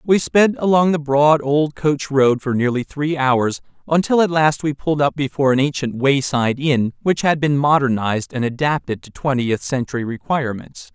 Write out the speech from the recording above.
We sped along the broad old coach road for nearly 3 hours, until at last we pulled up before an ancient wayside inn which had been modernized and adapted to 20th century requirements.